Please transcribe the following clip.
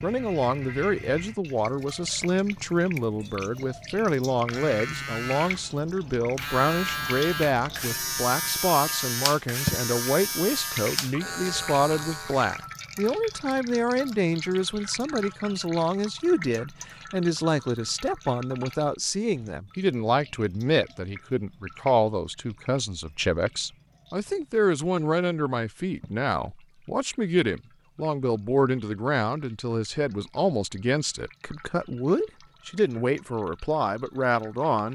Running along the very edge of the water was a slim, trim little bird with fairly long legs, a long, slender bill, brownish-gray back with black spots and markings, and a white waistcoat neatly spotted with black. The only time they are in danger is when somebody comes along as you did and is likely to step on them without seeing them. He didn't like to admit that he couldn't recall those two cousins of Chebec's. I think there is one right under my feet now. Watch me get him. Longbill bored into the ground until his head was almost against it. Could cut wood? She didn't wait for a reply, but rattled on.